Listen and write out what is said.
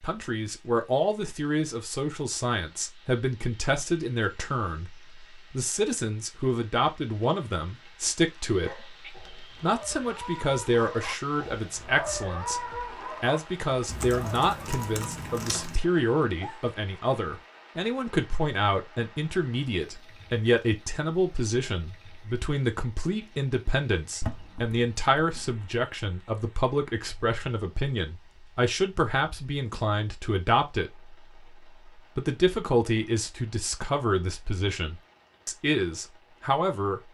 countries where all the theories of social science have been contested in their turn, the citizens who have adopted one of them stick to it, not so much because they are assured of its excellence, as because they are not convinced of the superiority of any other. Anyone could point out an intermediate and yet a tenable position between the complete independence and the entire subjection of the public expression of opinion. I should perhaps be inclined to adopt it. But the difficulty is to discover this position. This is, however,